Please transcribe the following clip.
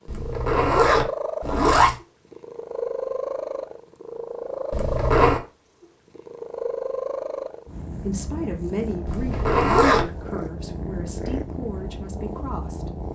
in spite of many brief learning curves where a steep gorge must be crossed.